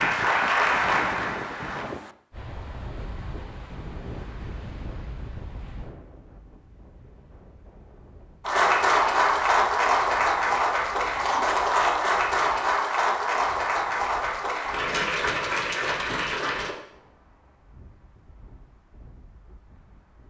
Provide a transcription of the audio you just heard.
(no speech)